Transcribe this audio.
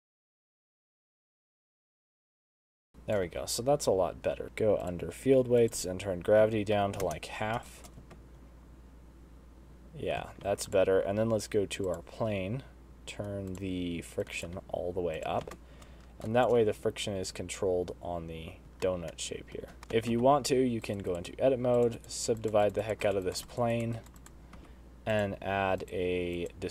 There we go. So that's a lot better. Go under field weights and turn gravity down to like half. Yeah, that's better. And then let's go to our plane. Turn the friction all the way up. And that way the friction is controlled on the donut shape here. If you want to, you can go into edit mode, subdivide the heck out of this plane, and add a